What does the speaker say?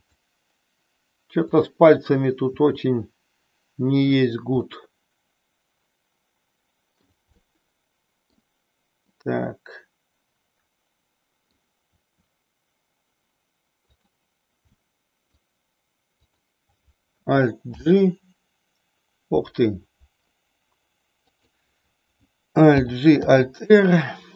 Что-то с пальцами тут очень не есть гуд. Так. Alt-G. Ух ты. Alt-G, Alt-R.